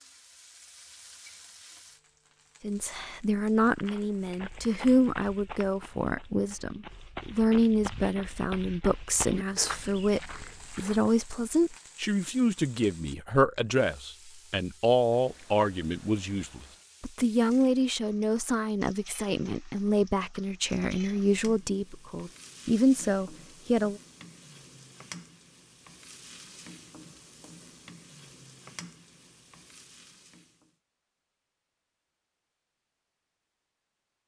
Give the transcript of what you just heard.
Since there are not many men to whom I would go for wisdom, learning is better found in books, and as for wit, is it always pleasant? She refused to give me her address, and all argument was useless. But the young lady showed no sign of excitement and lay back in her chair in her usual deep cold. Even so, he had a...